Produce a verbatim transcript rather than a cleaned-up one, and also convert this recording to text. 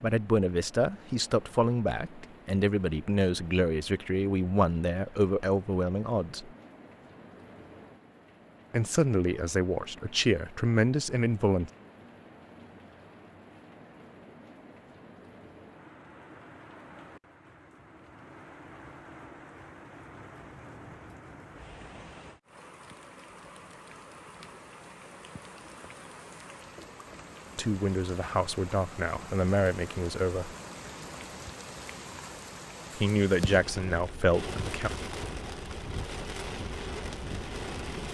But at Buena Vista, he stopped falling back, and everybody knows a glorious victory we won there over overwhelming odds. And suddenly, as they watched, a cheer, tremendous and involuntary, two windows of the house were dark now, and the merrymaking was over. He knew that Jackson now felt the count.